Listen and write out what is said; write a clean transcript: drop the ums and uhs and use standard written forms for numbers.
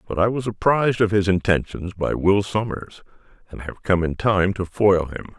but I was apprised of his intentions by Will Sommers, and have come in time to foil him.